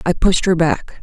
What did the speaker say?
I pushed her back.